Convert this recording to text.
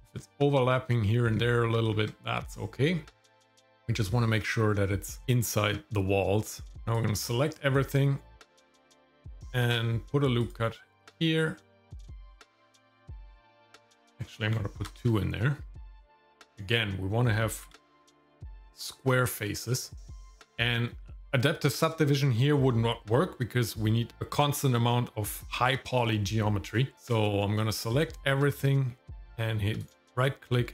If it's overlapping here and there a little bit, that's okay. We just want to make sure that it's inside the walls. Now we're going to select everything and put a loop cut here. Actually, I'm going to put 2 in there. Again, we want to have square faces, and adaptive subdivision here would not work because we need a constant amount of high poly geometry. So I'm going to select everything and hit right click